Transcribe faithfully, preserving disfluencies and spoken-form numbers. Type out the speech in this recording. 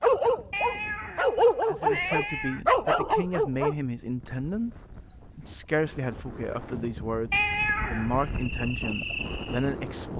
As it is said to be that the king has made him his intendant. Scarcely had Fouquet uttered these words, with marked intention, than an explosion